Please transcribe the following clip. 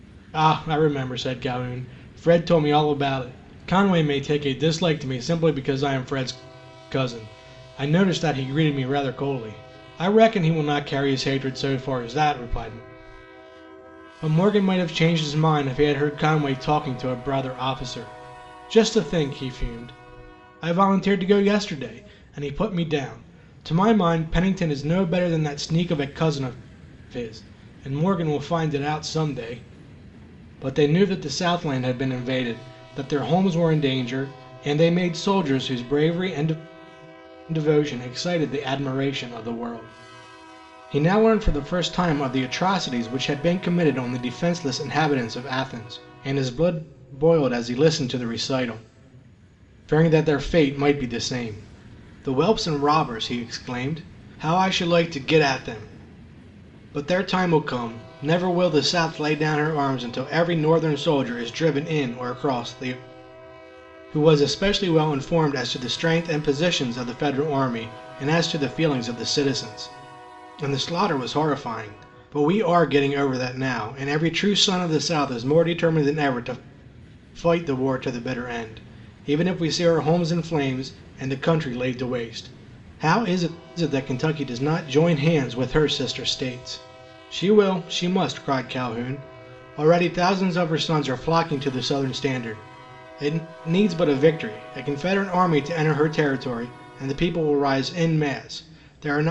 "Ah, I remember," said Calhoun. "Fred told me all about it. Conway may take a dislike to me simply because I am Fred's cousin. I noticed that he greeted me rather coldly." "I reckon he will not carry his hatred so far as that," replied Morgan. But Morgan might have changed his mind if he had heard Conway talking to a brother officer. "Just to think," he fumed. "I volunteered to go yesterday, and he put me down. To my mind, Pennington is no better than that sneak of a cousin of his, and Morgan will find it out some day." But they knew that the Southland had been invaded, that their homes were in danger, and they made soldiers whose bravery and devotion excited the admiration of the world. He now learned for the first time of the atrocities which had been committed on the defenseless inhabitants of Athens, and his blood boiled as he listened to the recital, fearing that their fate might be the same. "The whelps and robbers!" he exclaimed. "How I should like to get at them! But their time will come. Never will the South lay down her arms until every Northern soldier is driven in or across who was especially well informed as to the strength and positions of the Federal Army and as to the feelings of the citizens." And the slaughter was horrifying. But we are getting over that now, and every true son of the South is more determined than ever to fight the war to the bitter end, even if we see our homes in flames and the country laid to waste. How is it that Kentucky does not join hands with her sister states? "She will, she must," cried Calhoun. "Already thousands of her sons are flocking to the Southern standard. It needs but a victory, a Confederate army to enter her territory, and the people will rise en masse. There are